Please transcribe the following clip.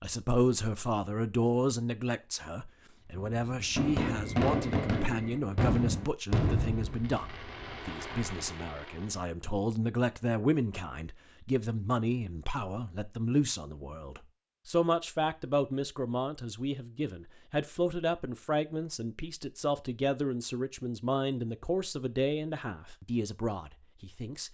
I suppose her father adores and neglects her, and whenever she has wanted a companion or governess butcher, the thing has been done. These business Americans, I am told, neglect their womenkind. Give them money and power, let them loose on the world." So much fact about Miss Grammont as we have given had floated up in fragments and pieced itself together in Sir Richmond's mind in the course of a day and a half. "He is abroad, he thinks,